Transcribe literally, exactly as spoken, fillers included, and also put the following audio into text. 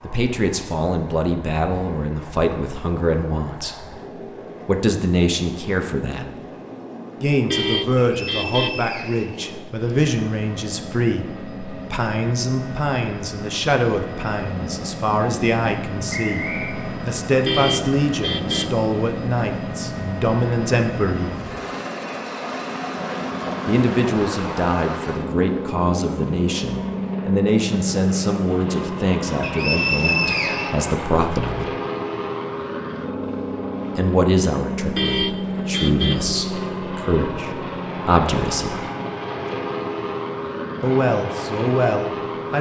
The patriots fall in bloody battle or in the fight with hunger and want. What does the nation care for that? Gain to the verge of the hog-backed ridge, where the vision range is free. Pines and pines and the shadow of pines as far as the eye can see. A steadfast legion of stalwart knights and dominant empery. The individuals have died for the great cause of the nation, and the nation sends some words of thanks after them and has the profit of it. And what is our trickery? Shrewdness, courage, obduracy. Oh else, oh well,